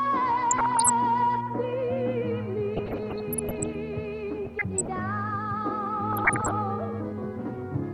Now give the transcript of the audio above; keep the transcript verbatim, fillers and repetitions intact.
(no speech)